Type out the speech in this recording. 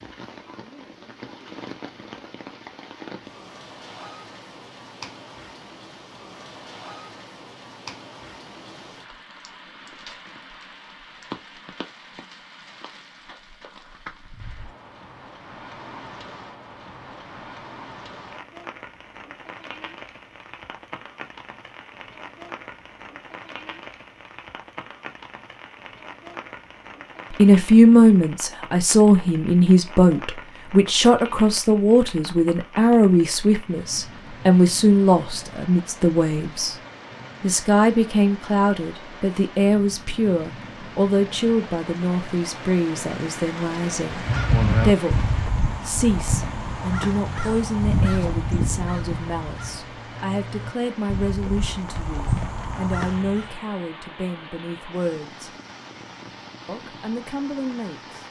In a few moments I saw him in his boat, which shot across the waters with an arrowy swiftness, and was soon lost amidst the waves. The sky became clouded, but the air was pure, although chilled by the northeast breeze that was then rising. Devil, cease, and do not poison the air with these sounds of malice. I have declared my resolution to you, and I am no coward to bend beneath words. And the Cumberland Lakes.